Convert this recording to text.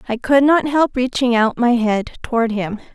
I could not help reaching out my head toward him.